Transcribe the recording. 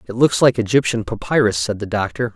"It looks like Egyptian papyrus," said the doctor.